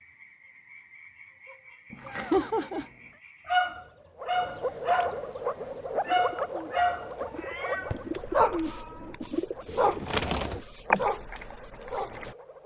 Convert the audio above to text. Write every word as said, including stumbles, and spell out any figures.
(no speech)